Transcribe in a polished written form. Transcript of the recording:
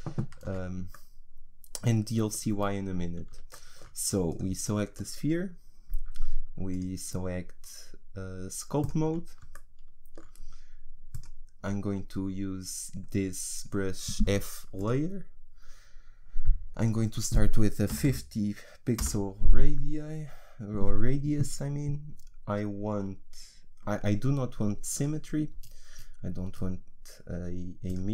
and you'll see why in a minute. So we select the sphere, we select sculpt mode. I'm going to use this brush F layer. I'm going to start with a 50 pixel radius. I mean, I do not want symmetry. I don't want a